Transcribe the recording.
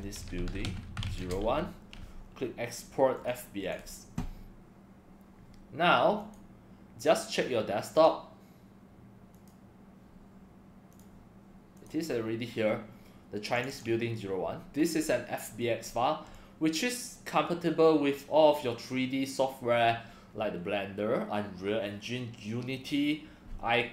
this building, 01. Click Export FBX. Now, just check your desktop. It is already here, the Chinese building 01. This is an FBX file, which is compatible with all of your 3D software like the Blender, Unreal Engine, Unity,